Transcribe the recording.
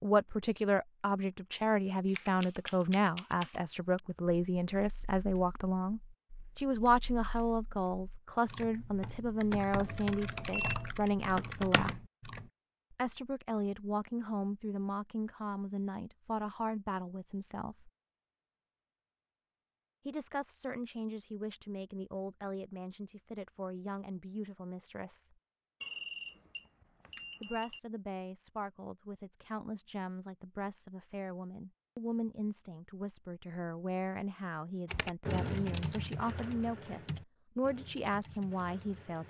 What particular object of charity have you found at the cove now? Asked Esterbrook with lazy interest as they walked along. She was watching a huddle of gulls clustered on the tip of a narrow sandy spit running out to the left. Esterbrook Elliott, walking home through the mocking calm of the night, fought a hard battle with himself. He discussed certain changes he wished to make in the old Elliott mansion to fit it for a young and beautiful mistress. The breast of the bay sparkled with its countless gems like the breast of a fair woman. The woman instinct whispered to her where and how he had spent the afternoon, for she offered him no kiss, nor did she ask him why he had failed